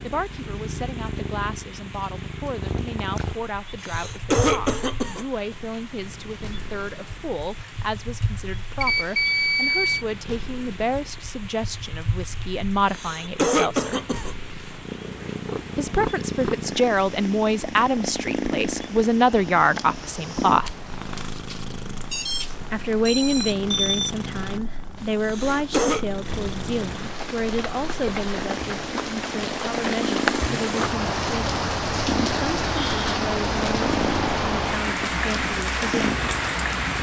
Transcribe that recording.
The barkeeper was setting out the glasses and bottle before them, and they now poured out the draught of their talk, Jouet filling his to within a third of full, as was considered proper, and Herselwood taking the barest suggestion of whisky and modifying it with seltzer. His preference for Fitzgerald and Moy's Adams Street place was another yard off the same cloth. After waiting in vain during some time, they were obliged to sail towards Zealand, where it had also been neglected to concert proper measures for the reconstruction, and some pieces lay in the North End on account of the scarcity of provisions.